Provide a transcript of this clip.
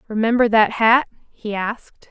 "Remember that hat?" he asked.